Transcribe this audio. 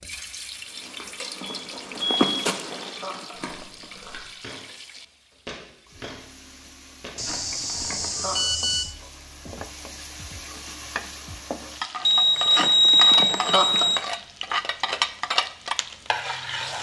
(no speech)